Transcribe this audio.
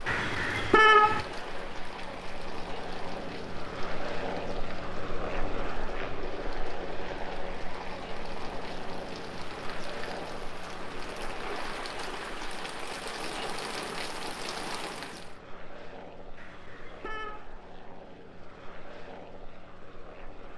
(no speech)